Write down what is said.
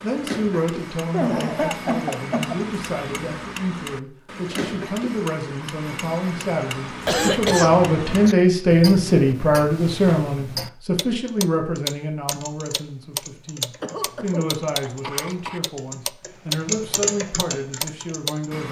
Then Sue wrote to tell him that he decided after inquiry that she should come to the residence on the following Saturday, which would allow of a 10-day stay in the city prior to the ceremony, sufficiently representing a nominal residence of 15. Singula's eyes were very cheerful ones, and her lips suddenly parted as if she were going to